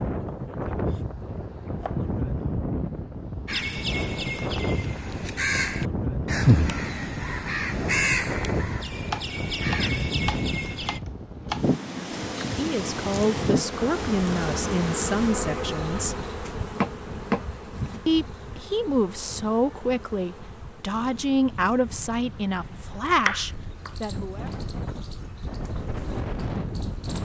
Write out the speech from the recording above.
He is called the scorpion mouse in some sections. He moves so quickly, dodging out of sight in a flash, that whoever...